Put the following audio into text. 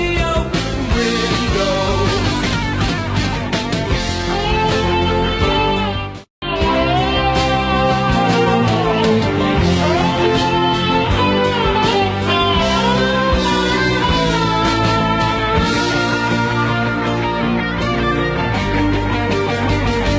(no speech)